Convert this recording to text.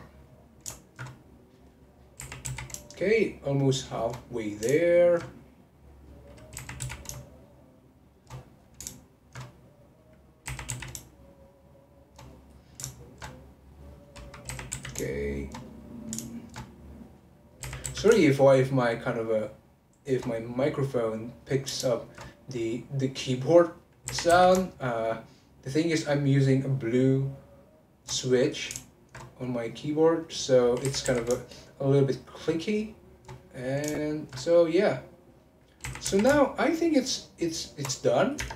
Okay, almost halfway there. Okay. Sorry if my if my microphone picks up the keyboard sound. The thing is, I'm using a blue switch on my keyboard, so it's kind of a little bit clicky, and so yeah. So now I think it's done.